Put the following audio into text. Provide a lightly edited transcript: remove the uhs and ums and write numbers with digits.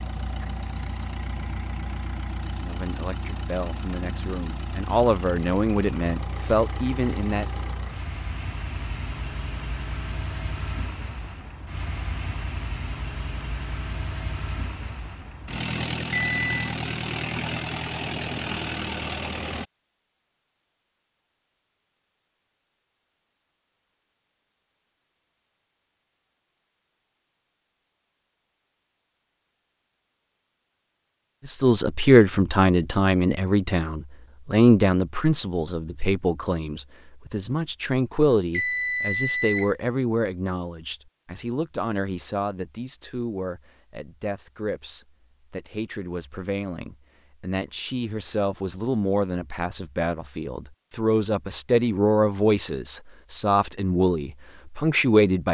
of an electric bell from the next room, and Oliver, knowing what it meant, felt even in that epistles appeared from time to time in every town, laying down the principles of the papal claims with as much tranquillity as if they were everywhere acknowledged. As he looked on her, he saw that these two were at death grips, that hatred was prevailing, and that she herself was little more than a passive battlefield. Rose up a steady roar of voices, soft and woolly, punctuated by